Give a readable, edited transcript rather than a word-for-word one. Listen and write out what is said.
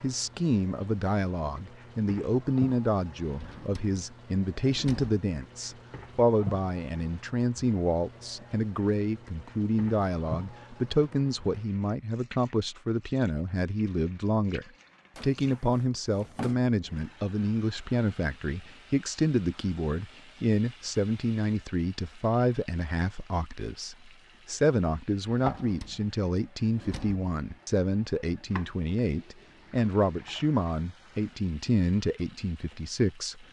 his scheme of a dialogue in the opening adagio of his Invitation to the Dance, followed by an entrancing waltz and a grave concluding dialogue, betokens what he might have accomplished for the piano had he lived longer. Taking upon himself the management of an English piano factory, he extended the keyboard in 1793 to 5½ octaves. 7 octaves were not reached until 1851, 7 to 1828, and Robert Schumann, 1810 to 1856,